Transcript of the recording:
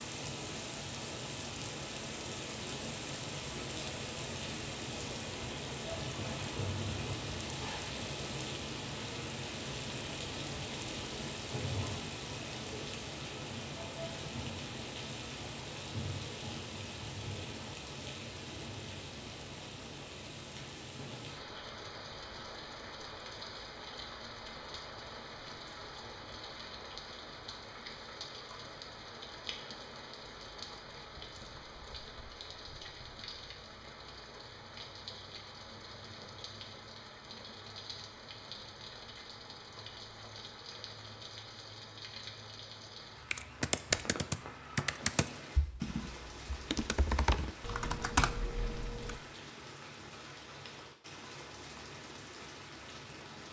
(no speech)